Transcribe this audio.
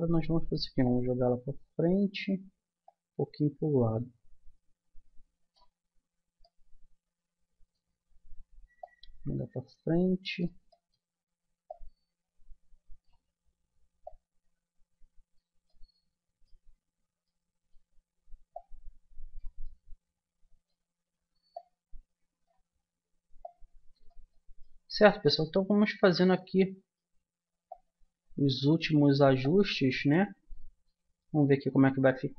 Nós vamos fazer isso aqui, vamos jogar ela para frente, um pouquinho para o lado. Jogar para frente. Certo, pessoal, então vamos fazendo aqui os últimos ajustes, né? Vamos ver aqui como é que vai ficar.